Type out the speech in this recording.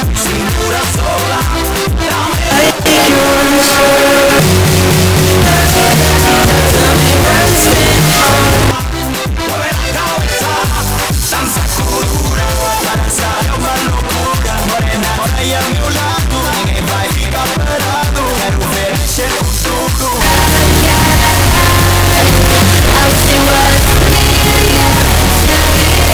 cintura sola, dame mueve la cabeza, danza cordura, danza de una locura, morena, por ahí a mi lado, ninguém vai ficar parado, quero ver mexer com tudo. I'll see what